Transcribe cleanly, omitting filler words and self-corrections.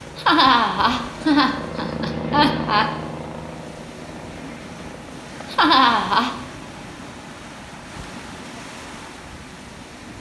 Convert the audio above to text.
(no speech)